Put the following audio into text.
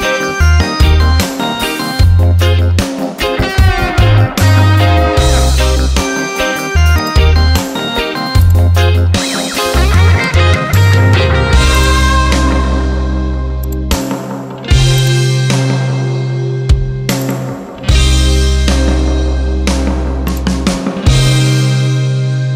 (no speech)